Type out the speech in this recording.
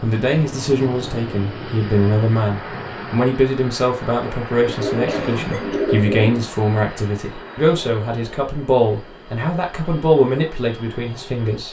From the day his decision was taken, he had been another man, and when he busied himself about the preparations for the execution, he regained his former activity. Fragoso had his cup and bowl, and how that cup and bowl were manipulated between his fingers.